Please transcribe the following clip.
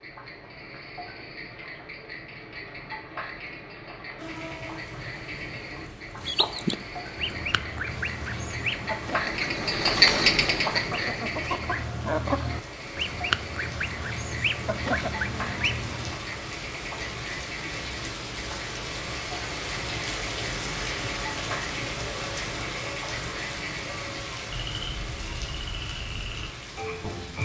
(no speech)